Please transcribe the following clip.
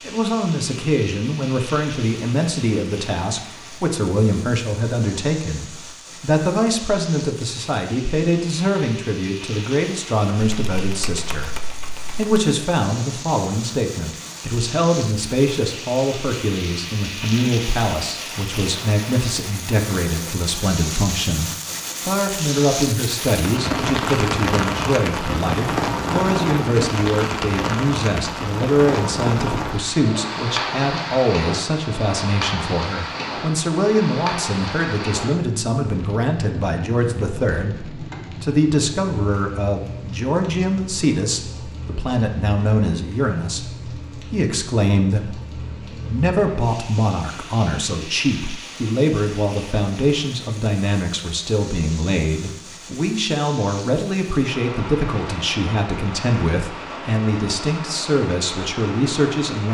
It was on this occasion, when referring to the immensity of the task which Sir William Herschel had undertaken, that the Vice President of the Society paid a deserving tribute to the great astronomer's devoted sister, in which is found the following statement. It was held in the spacious Hall of Hercules in the communal palace, which was magnificently decorated for the splendid function. Far from interrupting her studies, which had hitherto been the joy of her life, Flora's university work gave new zest to the literary and scientific pursuits which had always such a fascination for her. When Sir William Watson heard that this limited sum had been granted by George III to the discoverer of Georgium Sidus, the planet now known as Uranus, he exclaimed, "Never bought monarch honor so cheap." He labored while the foundations of dynamics were still being laid. We shall more readily appreciate the difficulties she had to contend with and the distinct service which her researches and